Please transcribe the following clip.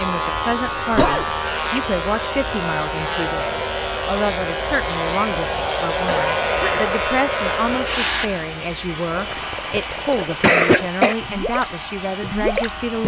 with the present party, you could walk 50 miles in 2 days, although that is certainly a long distance for a woman. But depressed and almost despairing as you were, it told upon you generally, and doubtless you rather dragged your feet along